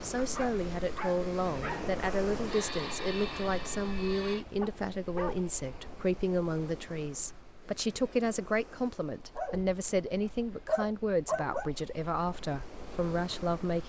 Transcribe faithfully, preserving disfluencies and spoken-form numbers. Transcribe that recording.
So slowly had it toiled along, that at a little distance it looked like some weary, indefatigable insect creeping among the trees. But she took it as a great compliment, and never said anything but kind words about Bridget ever after, from rash love-making